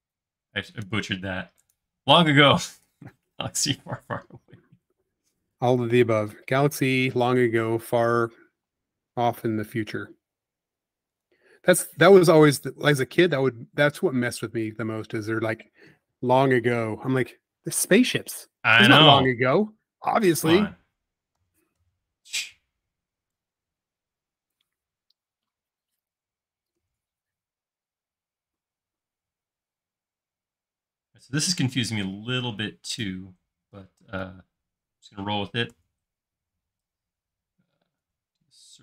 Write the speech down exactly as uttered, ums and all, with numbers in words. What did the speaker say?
I butchered that. Long ago. Galaxy far, far away. All of the above. Galaxy long ago, far off in the future. That's that was always the, as a kid. That would that's what messed with me the most. Is they're like long ago. I'm like the spaceships. I it's know. Not long ago. Obviously. So this is confusing me a little bit too, but uh, I'm just gonna roll with it.